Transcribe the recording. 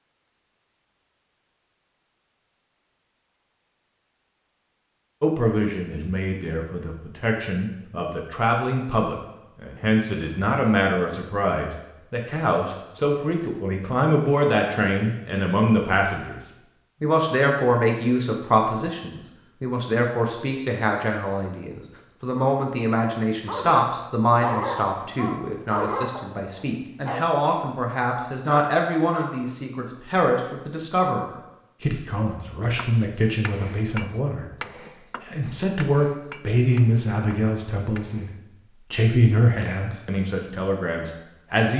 No provision is made there for the protection of the traveling public, and hence it is not a matter of surprise that cows so frequently climb aboard that train and among the passengers. We must therefore make use of propositions. We must therefore speak to have general ideas. For the moment the imagination stops, the mind will stop too, if not assisted by speech. And how often, perhaps, has not every one of these secrets perished with the discoverer? Kitty Collins rushed from the kitchen with a basin of water, and set to work bathing Miss Abigail's temples and chafing her hands, sending such telegrams as